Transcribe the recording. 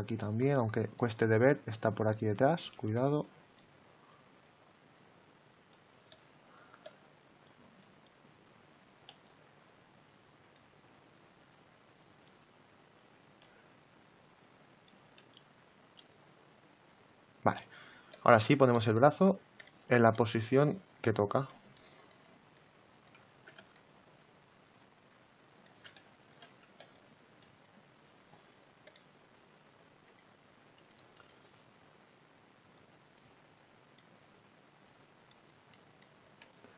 Aquí también, aunque cueste de ver, está por aquí detrás, cuidado. Vale, ahora sí ponemos el brazo en la posición que toca.